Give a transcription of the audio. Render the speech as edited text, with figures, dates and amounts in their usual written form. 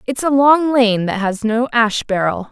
It's a long lane that has no ash barrel.